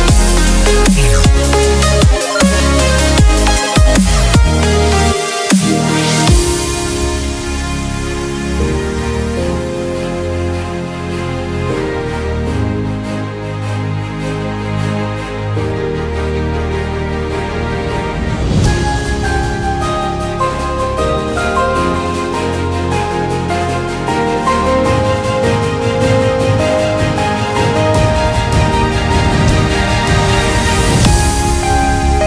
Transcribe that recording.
(no speech)